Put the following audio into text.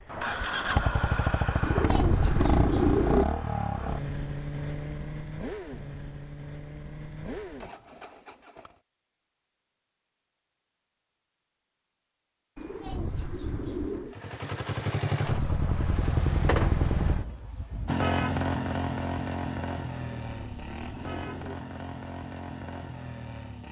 (no speech)